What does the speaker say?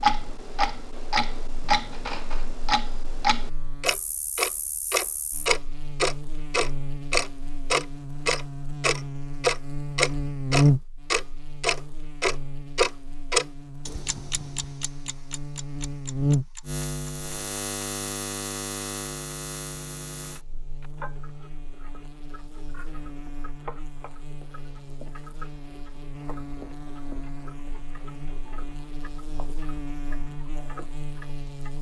(no speech)